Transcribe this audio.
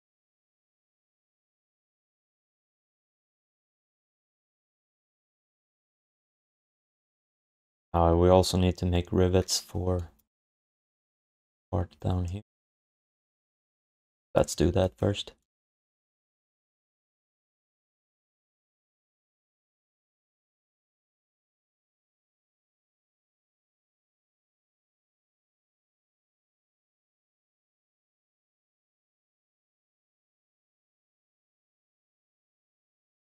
We also need to make rivets for part down here. Let's do that first.